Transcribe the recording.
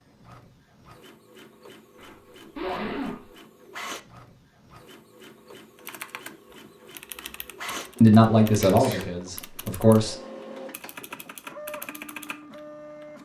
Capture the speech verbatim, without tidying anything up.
Did not like this at all as kids, of course.